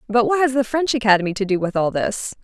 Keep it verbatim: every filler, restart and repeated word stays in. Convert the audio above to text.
But what has the French Academy to do with all this?